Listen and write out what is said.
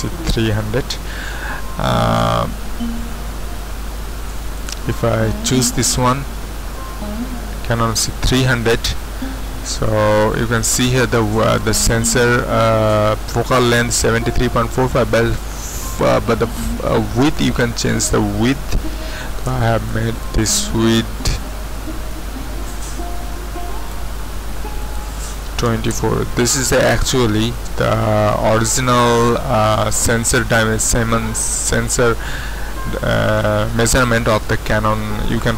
300. If I choose this one, Canon C300, so you can see here the sensor focal length 73.45, but the width, you can change the width. I have made this width 24. This is actually the original sensor dimension, sensor measurement of the Canon. You can